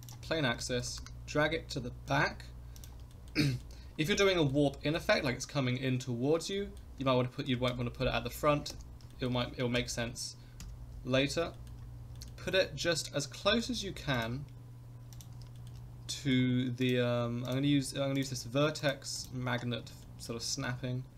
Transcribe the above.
plane axis, drag it to the back. If you're doing a warp in effect, like it's coming in towards you, you might want to put it at the front. It'll make sense later. Put it just as close as you can to the I'm going to use this vertex magnet sort of snapping.